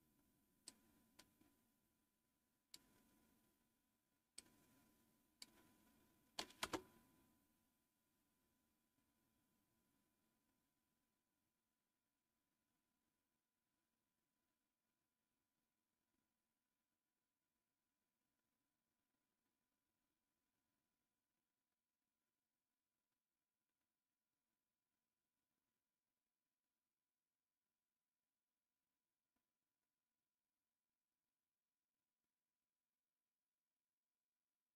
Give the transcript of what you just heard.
(no speech)